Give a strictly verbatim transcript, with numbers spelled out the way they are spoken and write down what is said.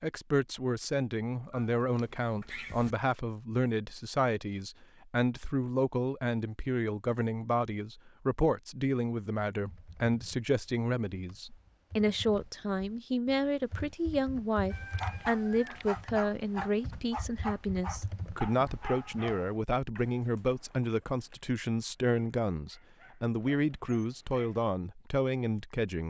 experts were sending on their own account, on behalf of learned societies, and through local and imperial governing bodies, reports dealing with the matter and suggesting remedies. In a short time he married a pretty young wife, and lived with her in great peace and happiness. Could not approach nearer without bringing her boats under the Constitution's stern guns, and the wearied crews toiled on, towing and kedging.